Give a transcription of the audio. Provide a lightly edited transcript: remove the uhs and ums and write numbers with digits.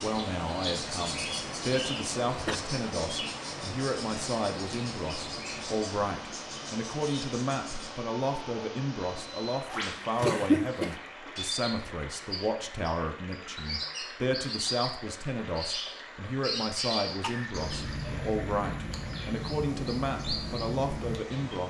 Well now, I have come. There to the south was Tenedos, and here at my side was Imbros, all right, and according to the map, but aloft over Imbros, aloft in a faraway heaven, was Samothrace, the watchtower of Neptune. There to the south was Tenedos, and here at my side was Imbros, all right, and according to the map, but aloft over Imbros,